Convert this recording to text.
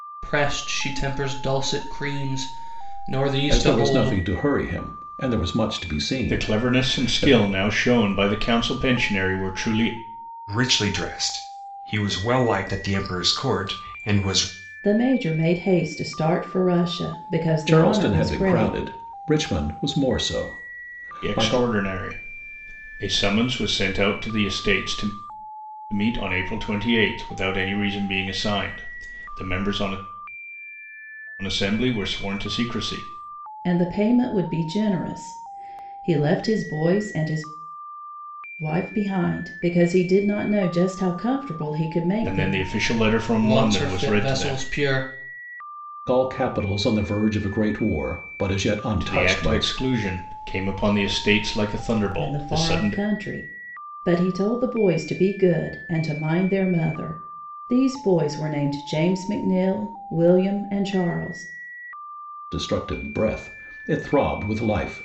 pressed she tempers dulcet creams, nor these as there was nothing to hurry him, and there was much to be seen. The cleverness and skill now shown by the council pensionary were truly richly dressed. He was well liked at the Emperor's court, and was... The Major made haste to start for Russia, because Charleston had been crowded. Richmond was more so. Extraordinary. A summons was sent out to the estates to meet on April 28th, without any reason being assigned. The members on assembly were sworn to secrecy. And the payment would be generous. He left his boys and his wife behind, because he did not know just how comfortable he could make them. And then the official letter from London was read to them. Pure. All capitals on the verge of a great war, but as yet untouched by exclusion, came upon the estates like a thunderbolt. In the far country. But he told the boys to be good and to mind their mother. These boys were named James McNeill, William, and Charles. Destructive breath. It throbbed with life.